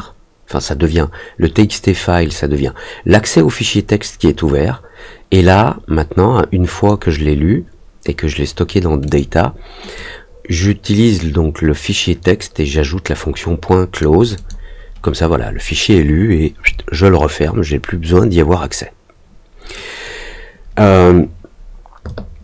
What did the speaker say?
Enfin, ça devient le TXT file, ça devient l'accès au fichier texte qui est ouvert. Et là, maintenant, une fois que je l'ai lu et que je l'ai stocké dans Data, j'utilise donc le fichier texte et j'ajoute la fonction .close. Comme ça, voilà, le fichier est lu et je le referme. J'ai plus besoin d'y avoir accès.